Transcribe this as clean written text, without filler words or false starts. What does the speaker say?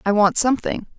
I want something.